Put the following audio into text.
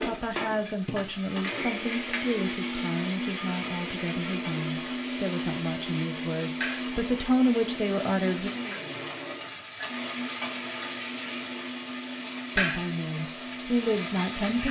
Papa has, unfortunately, something to do with his time which is not altogether his own." There was not much in these words, but the tone in which they were uttered by man who lives not 10